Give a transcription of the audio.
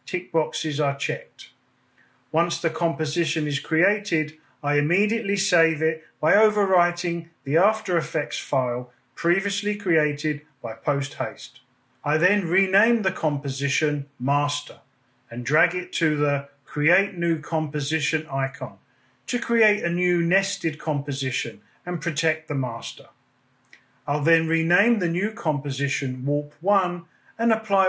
tick boxes are checked. Once the composition is created, I immediately save it by overwriting the After Effects file previously created by Post Haste. I then rename the composition Master and drag it to the Create New Composition icon to create a new nested composition and protect the master. I'll then rename the new composition Warp 1 and apply